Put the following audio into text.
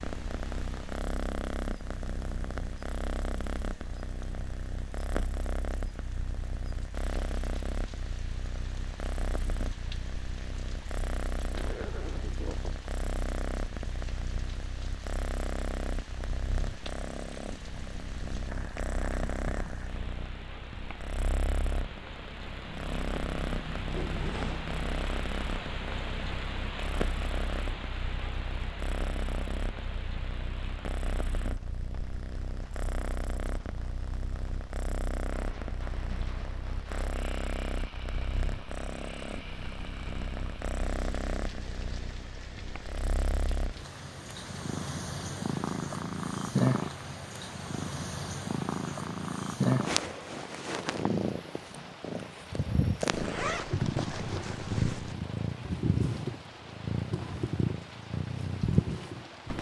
(no speech)